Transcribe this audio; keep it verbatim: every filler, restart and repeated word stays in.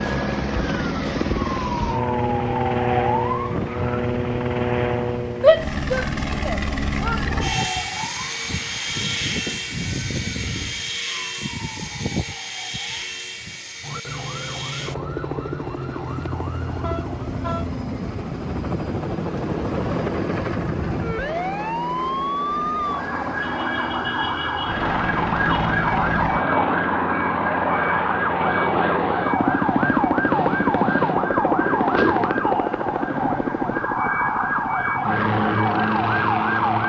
(no speech)